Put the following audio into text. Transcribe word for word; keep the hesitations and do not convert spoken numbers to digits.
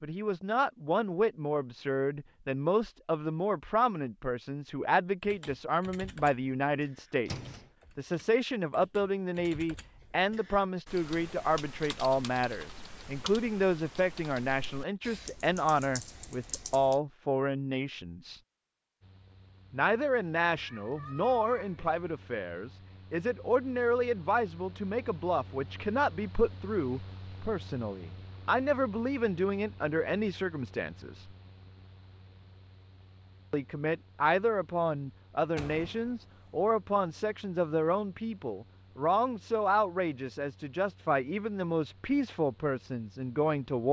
but he was not one whit more absurd than most of the more prominent persons who advocate disarmament by the united states, the cessation of upbuilding the navy, and the promise to agree to arbitrate all matters, including those affecting our national interest and honor, with all foreign nations. Neither in national nor in private affairs is it ordinarily advisable to make a bluff which cannot be put through personally. I never believe in doing it under any circumstances. They commit either upon other nations or upon sections of their own people wrongs so outrageous as to justify even the most peaceful persons in going to war.